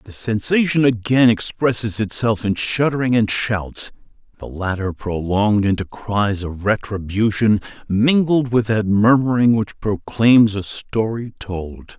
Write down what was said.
The sensation again expresses itself in shuddering and shouts, the latter prolonged into cries of retribution, mingled with that murmuring which proclaims a story told.